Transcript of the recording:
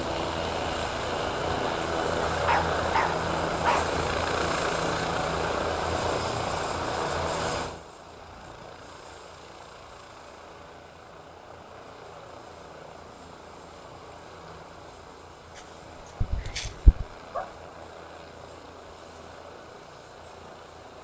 (no speech)